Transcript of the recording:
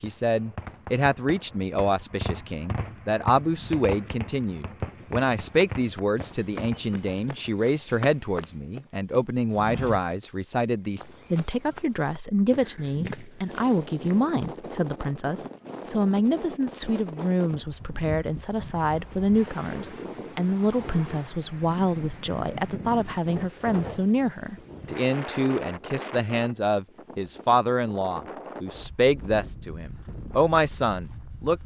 He said, "It hath reached me, O auspicious king, that Abu Suwayd continued, When I spake these words to the ancient dame, she raised her head towards me, and opening wide her eyes, recited the Then take off your dress and give it to me, and I will give you mine," said the Princess. So a magnificent suite of rooms was prepared and set aside for the newcomers, and the little Princess was wild with joy at the thought of having her friends so near her. Into and kissed the hands of his father-in-law, who spake thus to him, "O my son, look